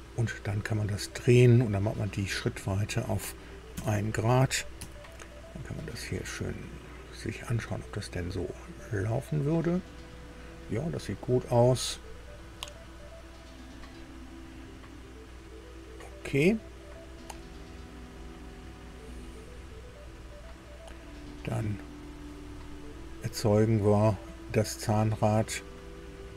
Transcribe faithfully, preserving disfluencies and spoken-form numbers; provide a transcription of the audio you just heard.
Und dann kann man das drehen und dann macht man die Schrittweite auf ein Grad. Dann kann man das hier schön sich anschauen, ob das denn so laufen würde. Ja, das sieht gut aus. Okay. Dann erzeugen wir das Zahnrad